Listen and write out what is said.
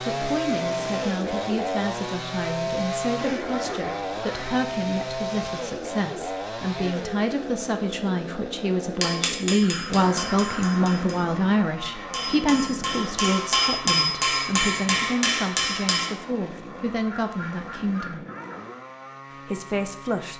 Deployments had now had the advantage of hiring in so good a posture that Perkin met with little success, and being tired of the savage life which he was obliged to lead while skulking among the wild Irish, he bent his course towards Scotland and presented himself to James IV, who then governed that kingdom. His face flushed